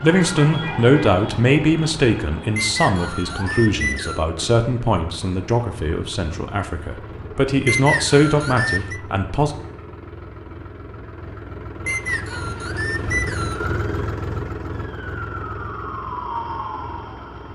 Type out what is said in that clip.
Livingston, no doubt, may be mistaken in some of his conclusions about certain points in the geography of Central Africa, but he is not so dogmatic and positive.